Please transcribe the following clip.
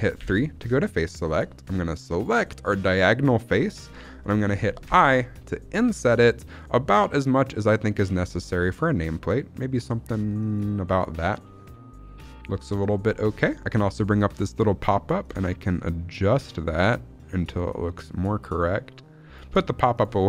hit 3 to go to face select. I'm gonna select our diagonal face, and I'm gonna hit I to inset it about as much as I think is necessary for a nameplate. Maybe something about that. Looks a little bit okay. I can also bring up this little pop-up and I can adjust that until it looks more correct. Put the pop-up a